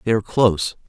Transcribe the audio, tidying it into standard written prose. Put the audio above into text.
They're close.